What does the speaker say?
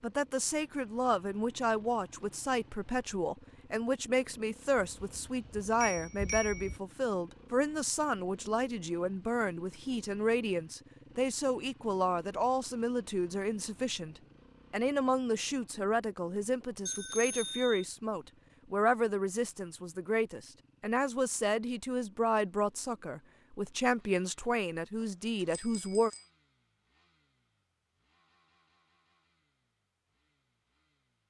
but that the sacred love in which I watch with sight perpetual, and which makes me thirst with sweet desire, may better be fulfilled. For in the sun which lighted you and burned with heat and radiance, they so equal are that all similitudes are insufficient. And in among the shoots heretical his impetus with greater fury smote, wherever the resistance was the greatest. And as was said, he to his bride brought succor, with champions twain, at whose deed, at whose work